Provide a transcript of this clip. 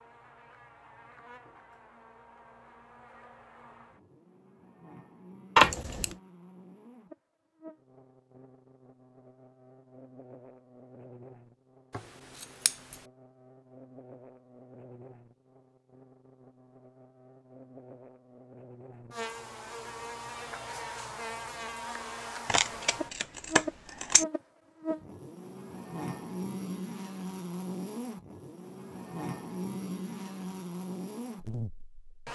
(no speech)